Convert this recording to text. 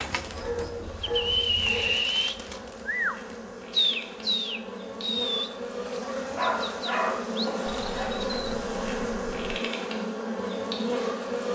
(no speech)